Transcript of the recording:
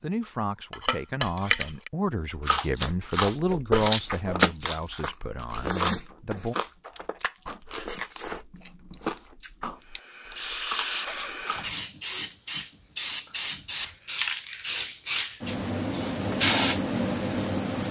The new frocks were taken off, and orders were given for the little girls to have their blouses put on, and the boys.